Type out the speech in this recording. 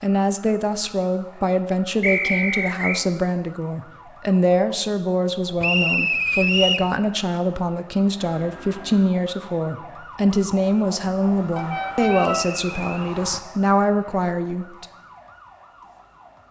And as they thus rode, by adventure they came to the house of Brandegore. And there Sir Bors was well known, for he had gotten a child upon the king's daughter 15 years afore, and his name was Helin le Blanc. Yea well, said Sir Palomides, now I require you.